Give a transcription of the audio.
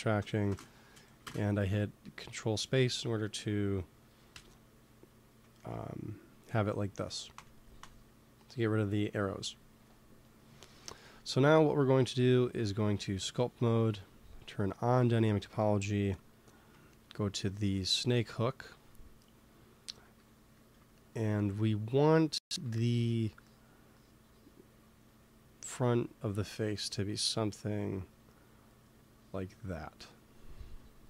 tracking, and I hit Control Space in order to have it like this, to get rid of the arrows. So now what we're going to do is going to Sculpt Mode, turn on Dynamic Topology, go to the snake hook, and we want the front of the face to be something like that.